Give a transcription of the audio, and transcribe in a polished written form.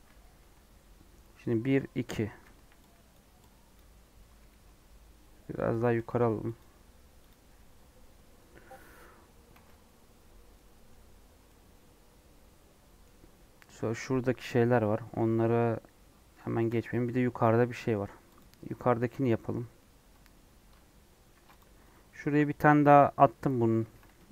Şimdi 1, 2. Biraz daha yukarı alalım. Sonra şuradaki şeyler var. Onlara hemen geçmeyelim. Bir de yukarıda bir şey var. Yukarıdakini yapalım. Şuraya bir tane daha attım bunun